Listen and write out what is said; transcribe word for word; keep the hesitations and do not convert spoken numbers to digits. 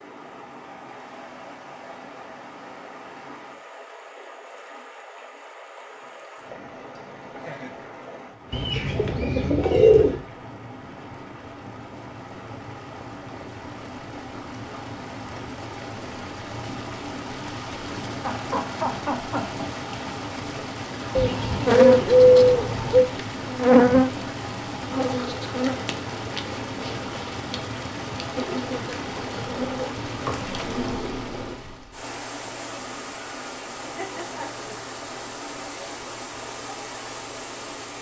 (no speech)